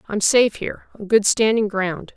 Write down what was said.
I'm safe here, on good standing ground.